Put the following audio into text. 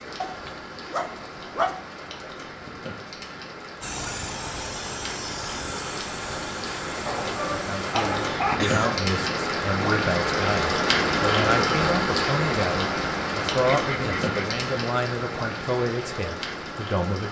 The outbursts of Ripouts guide, but when I came up the Stony Valley, I saw against the random line of the poetic scale the dome of a